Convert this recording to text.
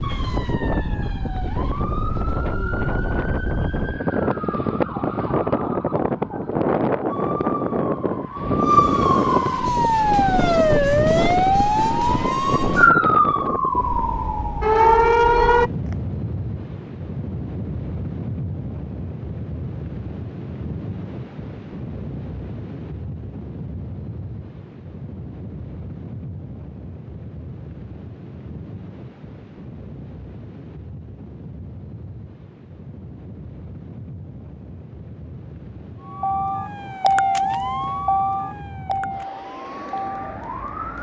(no speech)